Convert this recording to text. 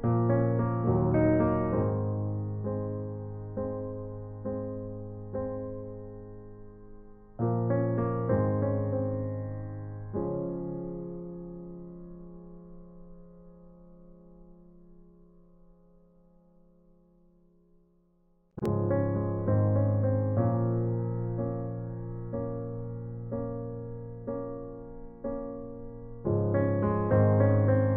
(no speech)